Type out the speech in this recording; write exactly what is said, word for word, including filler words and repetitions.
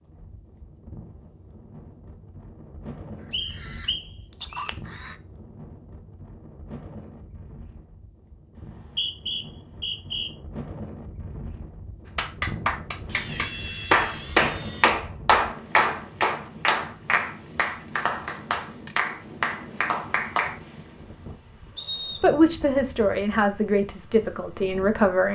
But which the historian has the greatest difficulty in recovering?